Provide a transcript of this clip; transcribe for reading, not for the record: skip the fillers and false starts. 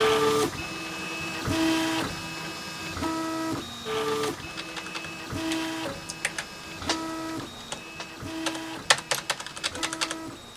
(no speech)